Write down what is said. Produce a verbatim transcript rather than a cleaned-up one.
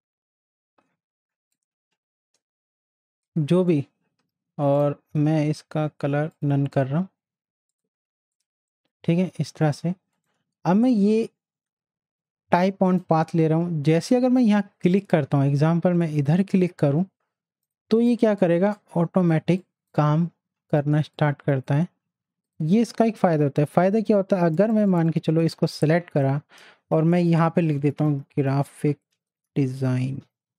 जो भी, और मैं इसका कलर नन कर रहा हूँ, ठीक है, इस तरह से। अब मैं ये टाइप ऑन पाथ ले रहा हूँ। जैसे अगर मैं यहाँ क्लिक करता हूँ, एग्जाम्पल मैं इधर क्लिक करूँ तो ये क्या करेगा, ऑटोमेटिक काम करना स्टार्ट करता है। ये इसका एक फ़ायदा होता है। फ़ायदा क्या होता है, अगर मैं मान के चलो इसको सेलेक्ट करा और मैं यहाँ पे लिख देता हूँ ग्राफिक डिज़ाइन,